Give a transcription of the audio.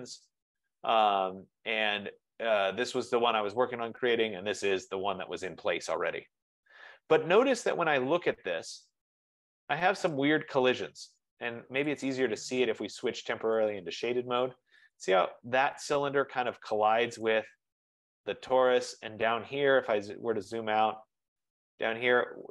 and this was the one I was working on creating, and this is the one that was in place already. But notice that when I look at this, I have some weird collisions, and maybe it's easier to see it if we switch temporarily into shaded mode. See how that cylinder kind of collides with the torus, and down here, if I were to zoom out, down here,